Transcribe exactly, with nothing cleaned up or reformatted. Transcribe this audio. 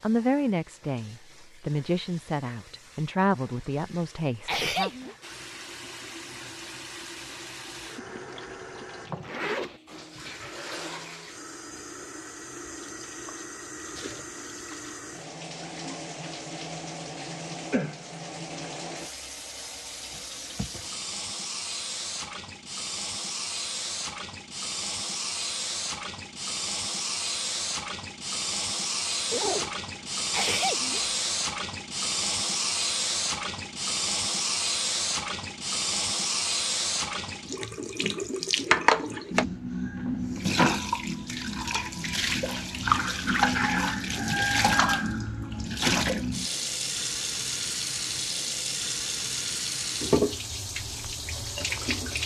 On the very next day, the magician set out and traveled with the utmost haste.